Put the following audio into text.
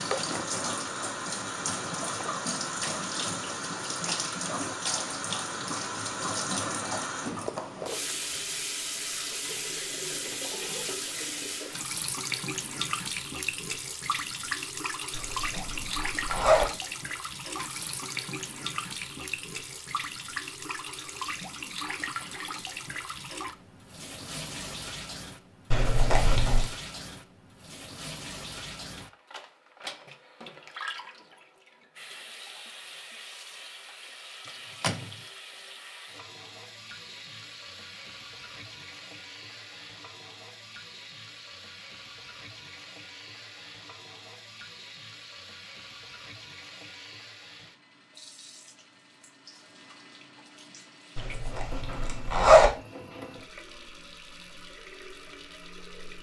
(no speech)